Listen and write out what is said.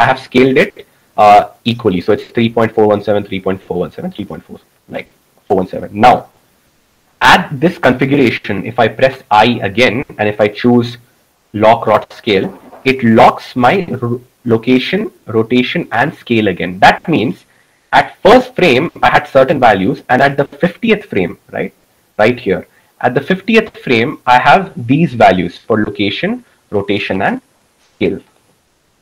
I have scaled it equally. So it's 3.417, 3.417, 3.4, like 417. Now, at this configuration, if I press I again, and if I choose lock rot scale, it locks my location, rotation, and scale again. That means at first frame, I had certain values, and at the 50th frame, right here, at the 50th frame, I have these values for location, rotation, and scale.